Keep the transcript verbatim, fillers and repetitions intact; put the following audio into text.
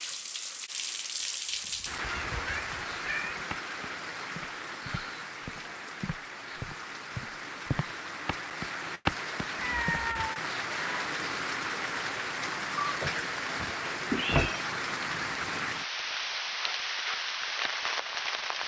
(no speech)